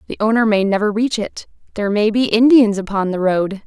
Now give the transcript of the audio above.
The owner may never reach it. There may be Indians upon the road.